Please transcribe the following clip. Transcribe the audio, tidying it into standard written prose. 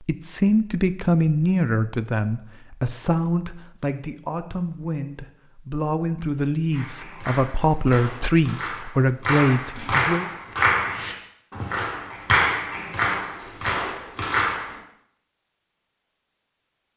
It seemed to be coming nearer to them, a sound like the autumn wind blowing through the leaves of a poplar tree or a great